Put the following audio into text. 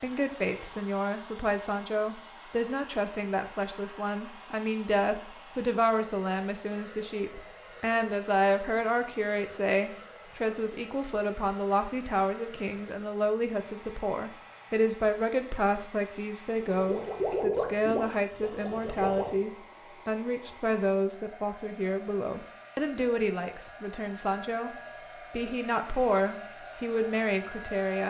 "In good faith, señor," replied Sancho, "there's no trusting that fleshless one, I mean Death, who devours the lamb as soon as the sheep, and, as I have heard our curate say, treads with equal foot upon the lofty towers of kings and the lowly huts of the poor. It is by rugged paths like these they go, that scale the heights of immortality, unreached by those that falter here below." "Let him do what he likes," returned Sancho; "be he not poor, he would marry Quiteria."